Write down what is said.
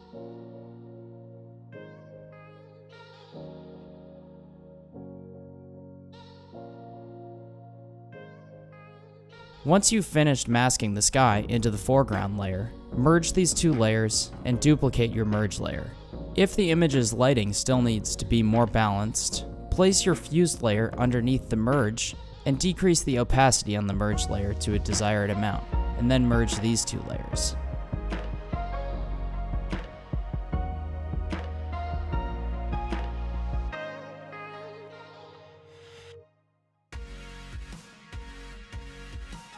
Once you've finished masking the sky into the foreground layer, merge these two layers and duplicate your merge layer. If the image's lighting still needs to be more balanced, place your fused layer underneath the merge and decrease the opacity on the merge layer to a desired amount, and then merge these two layers.